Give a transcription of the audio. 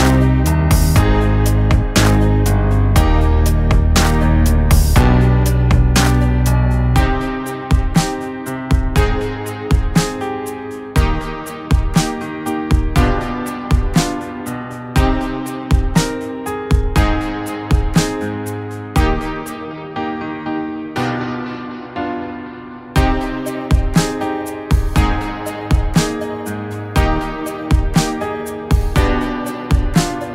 (no speech)